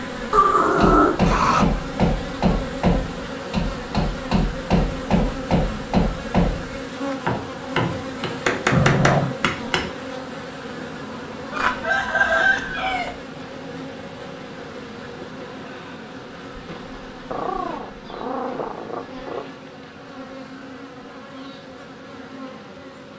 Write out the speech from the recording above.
(no speech)